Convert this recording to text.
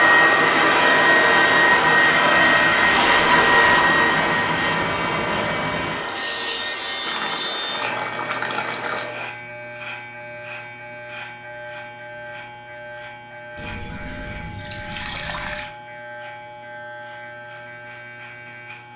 (no speech)